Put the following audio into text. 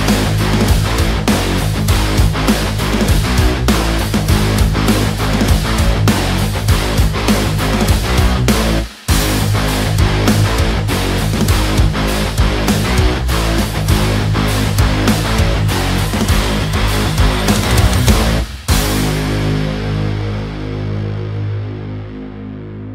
(no speech)